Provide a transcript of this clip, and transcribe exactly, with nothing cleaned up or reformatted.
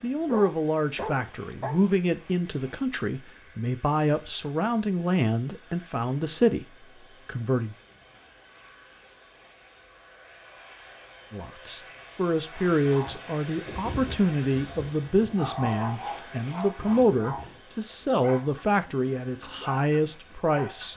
The owner of a large factory, moving it into the country, may buy up surrounding land and found a city, converting lots. Prosperous periods are the opportunity of the businessman and the promoter to sell the factory at its highest price.